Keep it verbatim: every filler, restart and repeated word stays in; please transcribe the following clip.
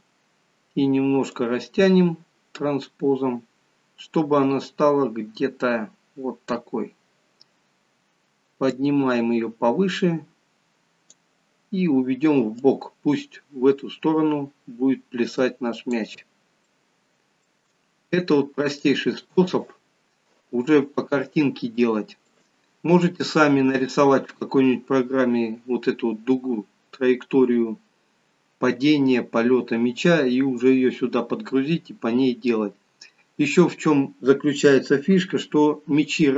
и немножко растянем транспозом, чтобы она стала где-то вот такой. Поднимаем ее повыше и уведем в бок. Пусть в эту сторону будет плясать наш мяч. Это вот простейший способ уже по картинке делать. Можете сами нарисовать в какой-нибудь программе вот эту вот дугу, траекторию падения, полета мяча, и уже ее сюда подгрузить и по ней делать. Еще в чем заключается фишка, что мячи